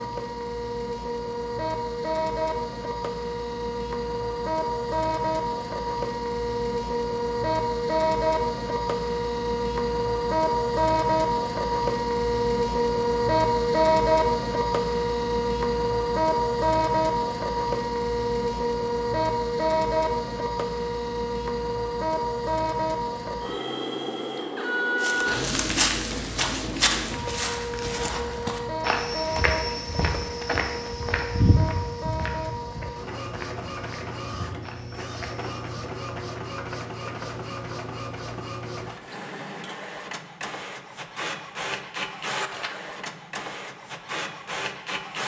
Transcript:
(no speech)